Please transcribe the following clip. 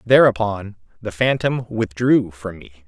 Thereupon, the phantom withdrew from me.